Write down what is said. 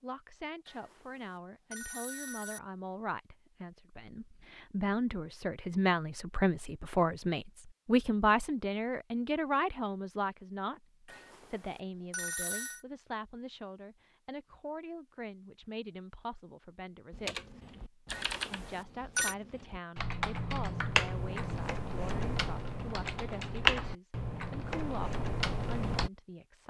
"Lock Sanch up for an hour and tell your mother I'm all right," answered Ben, bound to assert his manly supremacy before his mates. "We can buy some dinner and get a ride home as like as not," said the amiable Billy, with a slap on the shoulder and a cordial grin which made it impossible for Ben to resist. And just outside of the town, they paused by a wayside watering trough to wash their dusty faces and cool off, unknown to the excitement